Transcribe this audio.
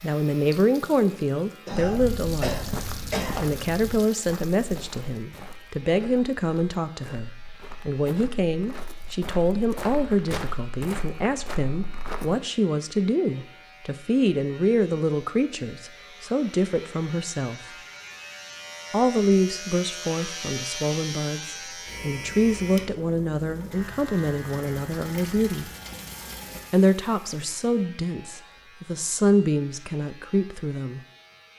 Now in the neighboring cornfield there lived a lark, and the caterpillar sent a message to him to beg him to come and talk to her. And when he came, she told him all her difficulties and asked him what she was to do to feed and rear the little creatures so different from herself. All the leaves burst forth from the swollen buds, and the trees looked at one another and complimented one another on their beauty. And their tops are so dense that the sunbeams cannot creep through them.